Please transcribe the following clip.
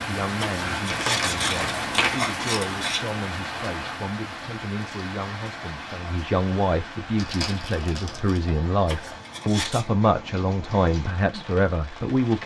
The young man was in a travelling dress. The joy was strong on his face. One would have taken him for a young husband, telling his young wife the beauties and pleasures of Parisian life. We will suffer much, a long time, perhaps forever, but we will